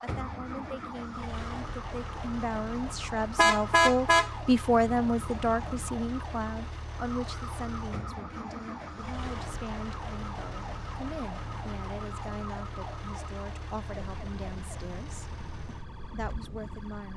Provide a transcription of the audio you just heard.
At that moment they came beyond the thick embowering shrubs, while full before them was the dark receding cloud on which the sunbeams were painting a large spanned rainbow. "Come in," he added as Guy knocked at his door to offer to help him downstairs. That was worth admiring.